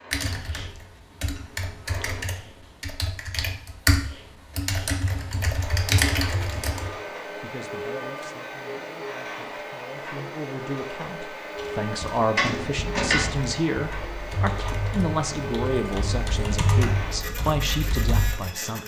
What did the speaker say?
Because the birds that overdue account, thanks to our beneficent systems here, are kept in the less agreeable sections of Hades, fly sheep to death by some.